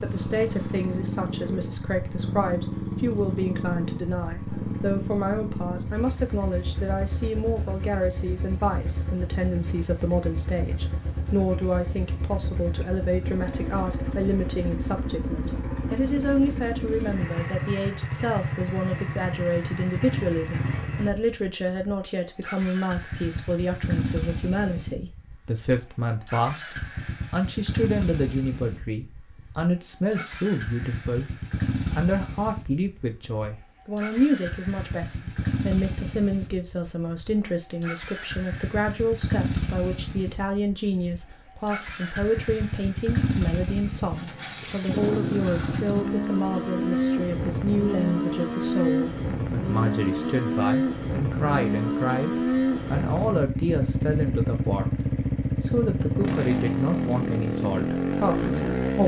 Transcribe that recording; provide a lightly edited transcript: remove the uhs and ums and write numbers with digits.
That the state of things is such as Mrs. Craik describes, few will be inclined to deny, though for my own part I must acknowledge that I see more vulgarity than vice in the tendencies of the modern stage, nor do I think it possible to elevate dramatic art by limiting its subject matter. Yet it is only fair to remember that the age itself was one of exaggerated individualism, and that literature had not yet become a mouthpiece for the utterances of humanity. The 5th month passed, and she stood under the juniper tree, and it smelled so beautiful, and her heart leaped with joy. The one on music is much better. Then Mr. Symonds gives us a most interesting description of the gradual steps by which the Italian genius passed from poetry and painting to melody and song, till the whole of Europe thrilled with the marvel and mystery of this new language of the soul. But Marjorie stood by and cried, and all her tears fell into the pot, so that the cookery did not want any salt. Heart.